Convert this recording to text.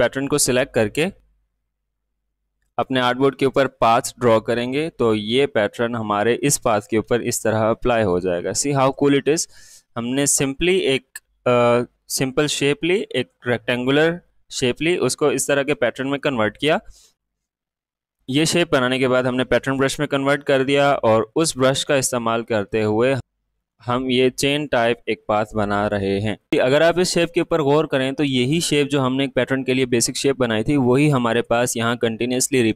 Pattern को select करके अपने आर्टबोर्ड के ऊपर पाथ ड्रॉ करेंगे तो ये पैटर्न हमारे इस पाथ के ऊपर इस तरह अप्लाई हो जाएगा। See how cool it is. हमने सिंपली एक सिंपल शेप ली, एक रेक्टेंगुलर शेप ली, उसको इस तरह के पैटर्न में कन्वर्ट किया। ये शेप बनाने के बाद हमने पैटर्न ब्रश में कन्वर्ट कर दिया और उस ब्रश का इस्तेमाल करते हुए हम ये चेन टाइप एक पाथ बना रहे हैं। अगर आप इस शेप के ऊपर गौर करें तो यही शेप जो हमने एक पैटर्न के लिए बेसिक शेप बनाई थी वही हमारे पास यहाँ कंटिन्यूसली